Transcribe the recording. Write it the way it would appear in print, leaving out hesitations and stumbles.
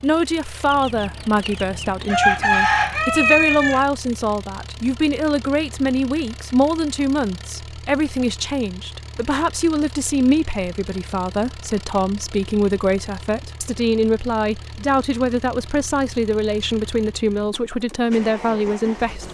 No, dear father, Maggie burst out entreatingly. It's a very long while since all that. You've been ill a great many weeks, more than 2 months. Everything has changed. But perhaps you will live to see me pay everybody, father, said Tom, speaking with a great effort. Mr. Dean, in reply, doubted whether that was precisely the relation between the 2 mills which would determine their value as investment.